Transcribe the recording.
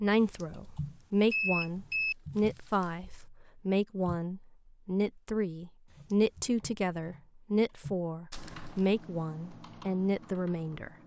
Ninth row: make 1, knit 5, make 1, knit 3, knit 2 together, knit 4, make 1, and knit the remainder.